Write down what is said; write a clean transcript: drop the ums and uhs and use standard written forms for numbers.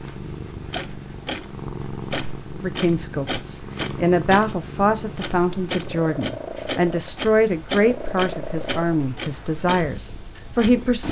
were kingscotes, in a battle fought at the fountains of Jordan, and destroyed a great part of his army, his desires, for he